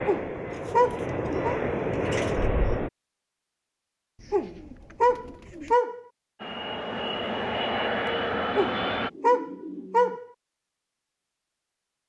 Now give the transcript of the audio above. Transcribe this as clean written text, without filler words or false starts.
(no speech)